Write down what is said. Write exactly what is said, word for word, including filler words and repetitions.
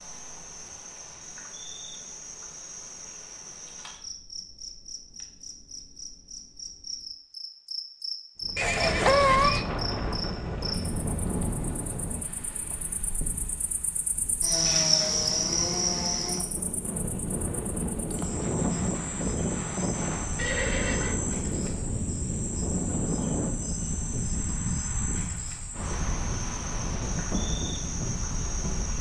(no speech)